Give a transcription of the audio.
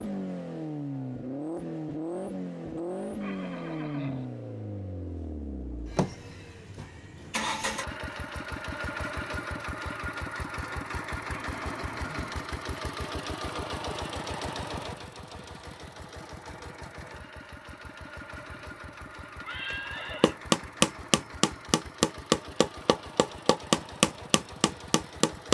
(no speech)